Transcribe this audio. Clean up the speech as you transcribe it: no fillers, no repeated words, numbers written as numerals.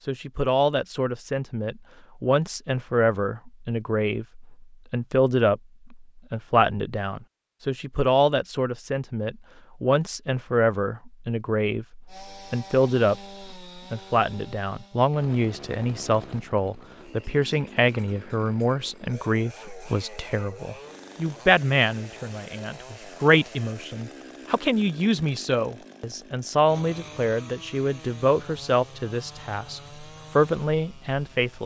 So she put all that sort of sentiment once and forever in a grave and filled it up and flattened it down. So she put all that sort of sentiment once and forever in a grave and filled it up and flattened it down. Long unused to any self-control, the piercing agony of her remorse and grief was terrible. "You bad man," returned my aunt with great emotion. "How can you use me so?" And solemnly declared that she would devote herself to this task, fervently and faithfully.